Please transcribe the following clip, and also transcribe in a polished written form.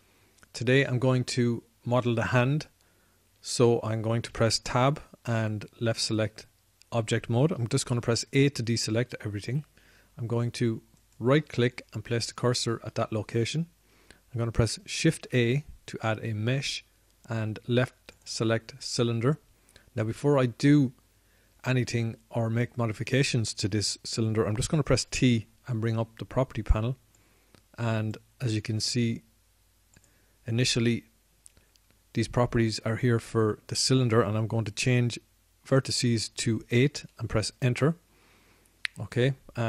Today I'm going to model the hand, so I'm going to press Tab and left select object mode. I'm just going to press A to deselect everything. I'm going to right click and place the cursor at that location. I'm going to press Shift A to add a mesh and left select cylinder. Now before I do anything or make modifications to this cylinder, I'm just going to press T and bring up the property panel, and as you can see, initially these properties are here for the cylinder, and I'm going to change vertices to 8 and press enter. Okay,